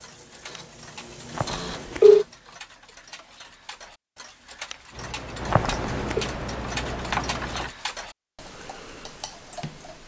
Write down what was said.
(no speech)